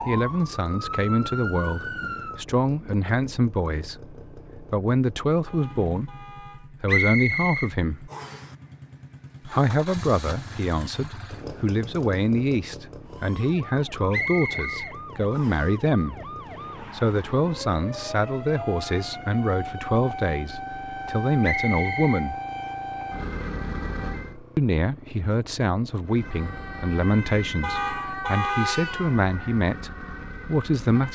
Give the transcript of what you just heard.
The 11 sons came into the world, strong and handsome boys. But when the 12th was born, there was only half of him. "I have a brother," he answered, "who lives away in the east, and he has 12 daughters. Go and marry them." So the 12 sons saddled their horses and rode for 12 days, till they met an old woman. Near, he heard sounds of weeping and lamentations, and he said to a man he met, "What is the matter